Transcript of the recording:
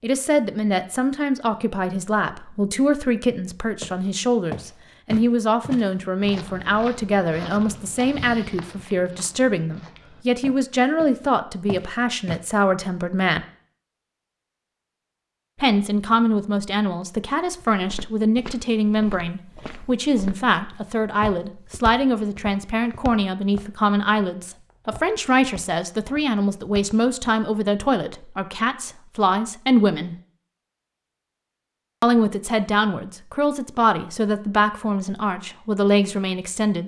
It is said that Manette sometimes occupied his lap, while 2 or 3 kittens perched on his shoulders, and he was often known to remain for an hour together in almost the same attitude for fear of disturbing them. Yet he was generally thought to be a passionate, sour-tempered man. Hence, in common with most animals, the cat is furnished with a nictitating membrane, which is, in fact, a third eyelid, sliding over the transparent cornea beneath the common eyelids. A French writer says the 3 animals that waste most time over their toilet are cats, flies, and women. Crawling with its head downwards, curls its body so that the back forms an arch, while the legs remain extended.